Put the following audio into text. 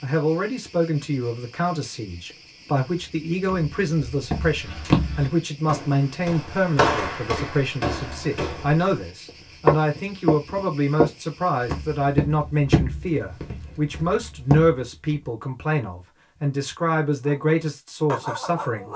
I have already spoken to you of the counter-siege, by which the ego imprisons the suppression, and which it must maintain permanently for the suppression to subsist. I know this, and I think you are probably most surprised that I did not mention fear, which most nervous people complain of, and describe as their greatest source of suffering.